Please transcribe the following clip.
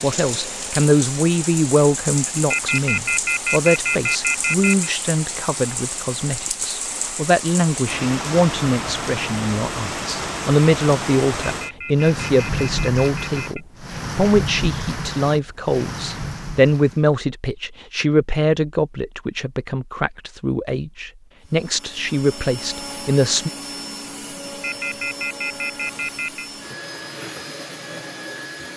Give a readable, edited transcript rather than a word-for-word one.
What else can those wavy, well-combed locks mean? Or that face, rouged and covered with cosmetics? Or that languishing, wanton expression in your eyes? On the middle of the altar, Enothea placed an old table, upon which she heaped live coals. Then with melted pitch she repaired a goblet which had become cracked through age. Next she replaced in the